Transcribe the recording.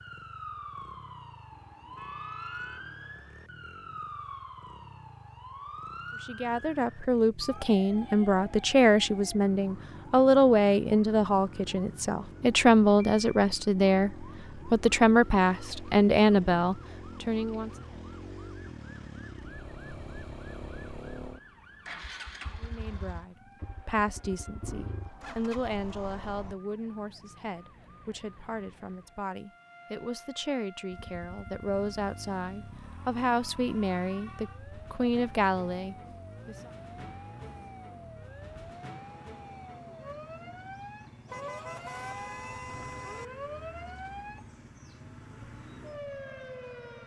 She gathered up her loops of cane and brought the chair she was mending a little way into the hall kitchen itself. It trembled as it rested there, but the tremor passed, and Annabelle, turning once, made bride, past decency, and little Angela held the wooden horse's head, which had parted from its body. It was the cherry tree carol that rose outside of How Sweet Mary, the Queen of Galilee.